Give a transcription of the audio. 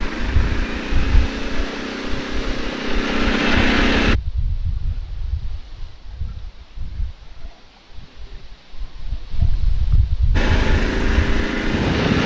(no speech)